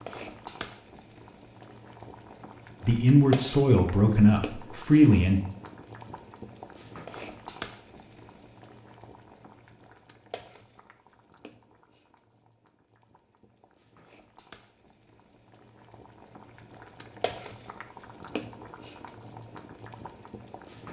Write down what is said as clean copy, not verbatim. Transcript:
The inward soil broken up freely and